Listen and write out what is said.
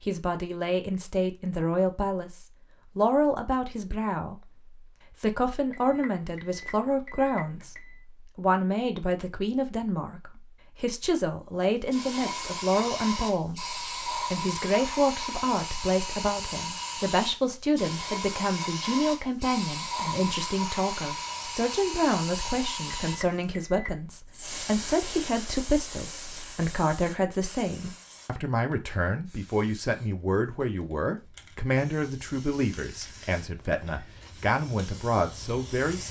His body lay in state in the royal palace, laurel about his brow, the coffin ornamented with floral crowns, one made by the Queen of Denmark, his chisel laid in the midst of laurel and palm, and his great works of art placed about him. The bashful student had become the genial companion and interesting talker. Sergeant Brown was questioned concerning his weapons, and said he had 2 pistols, and Carter had the same. After my return, before you sent me word where you were? Commander of the True Believers, answered Fetnah. Ganem went abroad so very